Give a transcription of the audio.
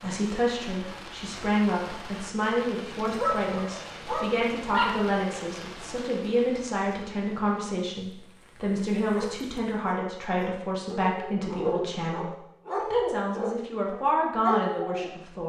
As he touched her, she sprang up, and smiling with forced brightness, began to talk of the Lennoxes with such a vehement desire to turn the conversation that Mr. Hill was too tender-hearted to try to force her back into the old channel. "That sounds as if you were far gone in the worship of Thor,"